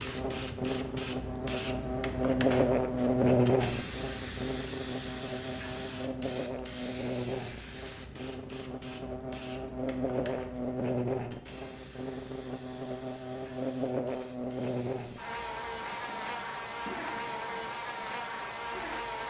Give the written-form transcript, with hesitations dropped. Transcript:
(no speech)